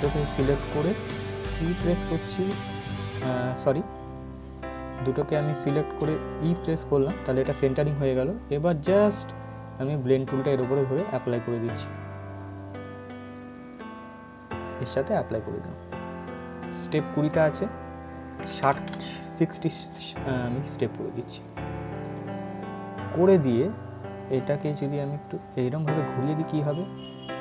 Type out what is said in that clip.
দুটোকে সিলেক্ট করে C press করছি, দুটোকে আমি সিলেক্ট করে ই প্রেস করলাম, তাহলে এটা সেন্টারিং হয়ে গেল। এবার জাস্ট আমি ব্লেন্ড টুলটা এর উপরে ধরে অ্যাপ্লাই করে দিচ্ছি, এর সাথে অ্যাপ্লাই করে দিলাম। স্টেপ 20টা আছে, 60 আমি স্টেপ করে দিচ্ছি। করে দিয়ে এটাকে যদি আমি একটু এইরকমভাবে ঘুরিয়ে দিই কী হবে,